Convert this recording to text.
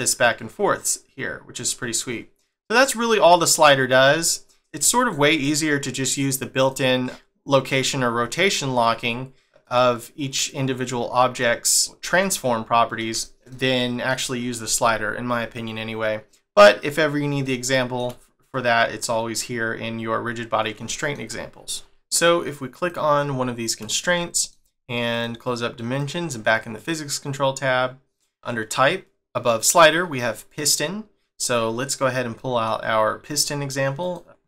this back and forth here, which is pretty sweet. So that's really all the slider does. It's sort of way easier to just use the built-in location or rotation locking of each individual object's transform properties than actually use the slider, in my opinion anyway. But if ever you need the example for that, it's always here in your rigid body constraint examples. So if we click on one of these constraints and close up dimensions and back in the physics control tab, under type, above slider, we have piston. So let's go ahead and pull out our piston example.